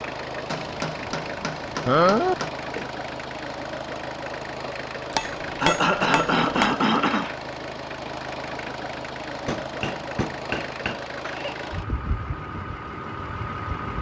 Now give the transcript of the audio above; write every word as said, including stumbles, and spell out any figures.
Huh?